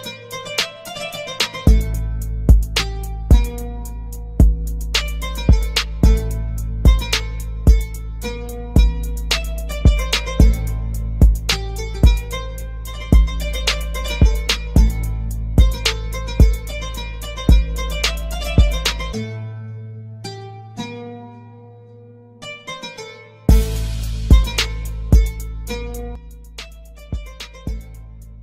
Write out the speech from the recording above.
(no speech)